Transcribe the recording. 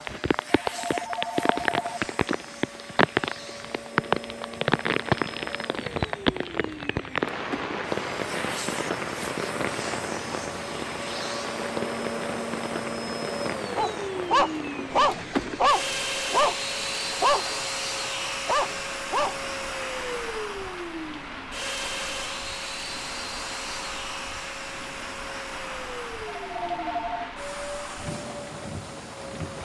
(no speech)